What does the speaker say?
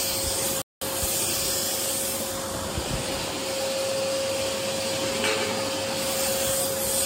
(no speech)